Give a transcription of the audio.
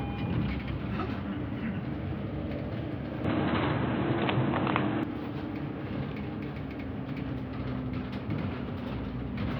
(no speech)